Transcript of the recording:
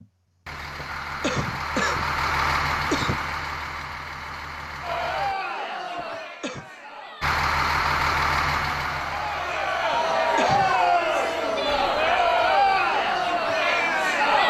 (no speech)